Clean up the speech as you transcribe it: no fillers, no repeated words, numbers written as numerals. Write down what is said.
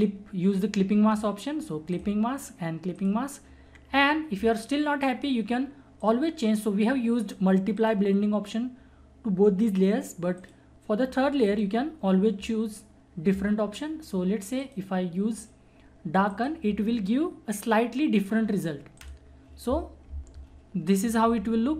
use the clipping mask option. So clipping mask and clipping mask. And if you are still not happy, you can always change. So we have used multiply blending option to both these layers, but for the third layer you can always choose different option. So let's say if I use darken, it will give a slightly different result. So this is how it will look.